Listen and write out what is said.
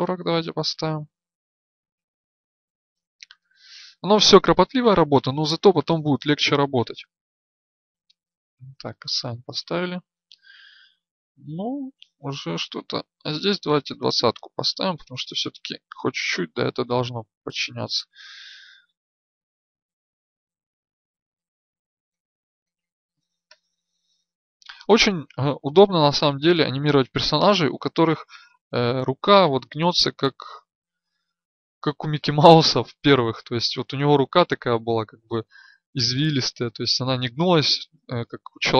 40 давайте поставим. Оно все кропотливая работа, но зато потом будет легче работать. Так, косайн поставили. Ну, уже что-то. А здесь давайте 20-ку поставим, потому что все-таки хоть чуть-чуть, да, это должно подчиняться. Очень удобно на самом деле анимировать персонажей, у которых рука вот гнется как у Микки Мауса в первых. То есть вот у него рука такая была как бы извилистая, то есть она не гнулась как у человека.